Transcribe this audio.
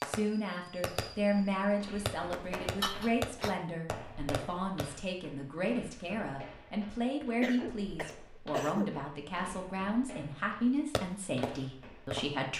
Soon after, their marriage was celebrated with great splendor, and the fawn was taken the greatest care of, and played where he pleased, or roamed about the castle grounds in happiness and safety, till she had